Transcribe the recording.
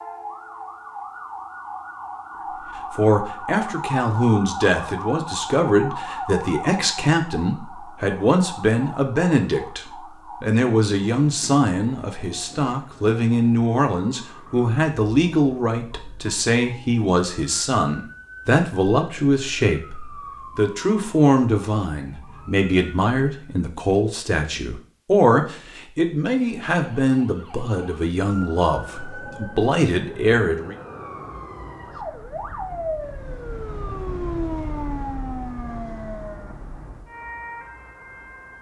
For after Calhoun's death, it was discovered that the ex-captain had once been a Benedict, and there was a young scion of his stock living in New Orleans who had the legal right to say he was his son. That voluptuous shape, the true form divine, may be admired in the Cole statue. Or it may have been the bud of a young love, blighted ere it reached.